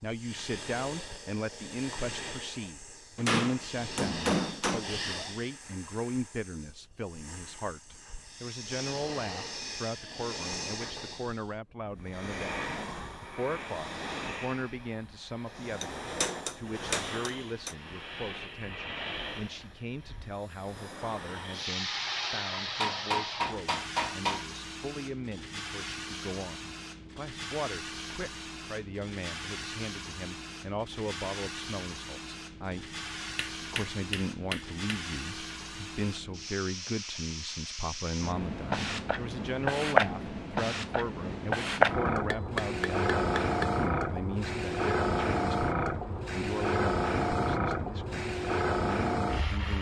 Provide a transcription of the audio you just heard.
Now you sit down and let the inquest proceed. When Raymond sat down, but with a great and growing bitterness filling his heart. There was a general laugh throughout the courtroom, in which the coroner rapped loudly on the bench. At 4 o'clock, the coroner began to sum up the evidence, to which the jury listened with close attention. When she came to tell how her father had been found, her voice broke, and it was fully a minute before she could go on. "Glass of water, quick!" cried the young man, who was handed to him, and also a bottle of smelling salts. Of course I didn't want to leave you. You've been so very good to me since Papa and Mama died. There was a general laugh throughout the courtroom, in which the coroner rapped loudly on the bench. By means of that and you are one of the persons in this country.